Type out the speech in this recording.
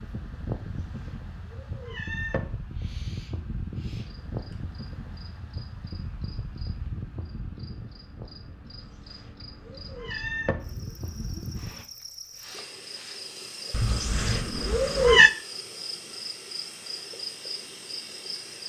(no speech)